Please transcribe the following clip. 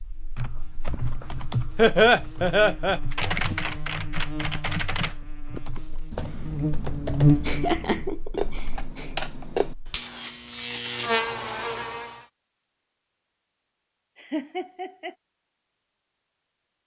(no speech)